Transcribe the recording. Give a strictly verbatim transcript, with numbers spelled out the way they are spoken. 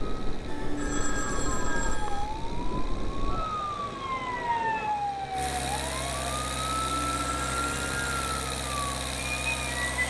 (no speech)